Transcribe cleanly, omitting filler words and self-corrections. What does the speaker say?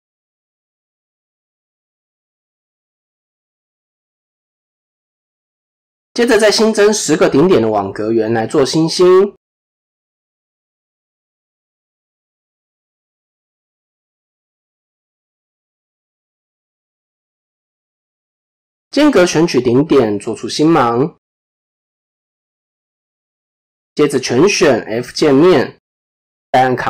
接着再新增10个顶点的网格圆来做星星。间隔选取顶点，做出星芒。接着全选 F 键面，再按